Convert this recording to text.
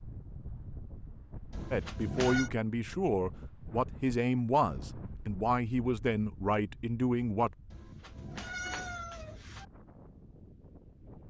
Before you can be sure what his aim was and why he was then right in doing what